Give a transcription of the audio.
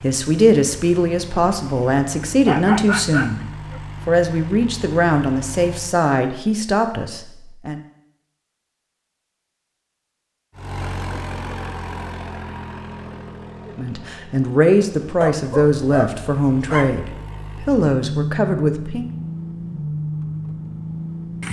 This we did as speedily as possible, and succeeded none too soon. For as we reached the ground on the safe side, he stopped us, and raised the price of those left for home trade. Pillows were covered with pink